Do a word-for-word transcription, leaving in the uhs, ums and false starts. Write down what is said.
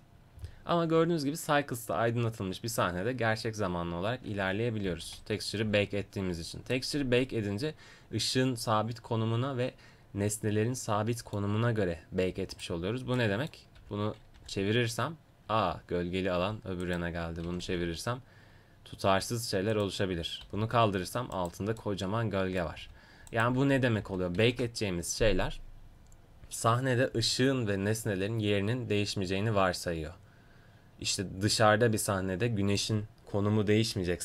Ama gördüğünüz gibi Cycles'ta aydınlatılmış bir sahnede gerçek zamanlı olarak ilerleyebiliyoruz. Texture'ı bake ettiğimiz için. Texture'ı bake edince ışığın sabit konumuna ve nesnelerin sabit konumuna göre bake etmiş oluyoruz. Bu ne demek? Bunu çevirirsem, aa gölgeli alan öbür yana geldi. Bunu çevirirsem tutarsız şeyler oluşabilir. Bunu kaldırırsam altında kocaman gölge var. Yani bu ne demek oluyor? Bake edeceğimiz şeyler sahnede ışığın ve nesnelerin yerinin değişmeyeceğini varsayıyor. İşte dışarıda bir sahnede güneşin konumu değişmeyecek.